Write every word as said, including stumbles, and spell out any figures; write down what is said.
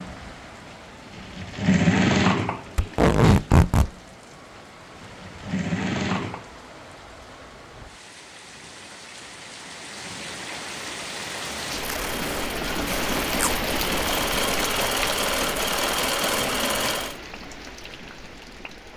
(no speech)